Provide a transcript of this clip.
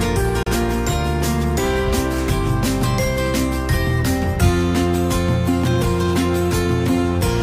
(no speech)